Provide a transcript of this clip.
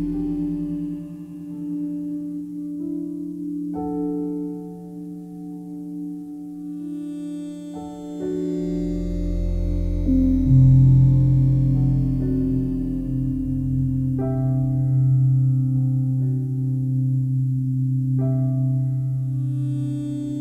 (no speech)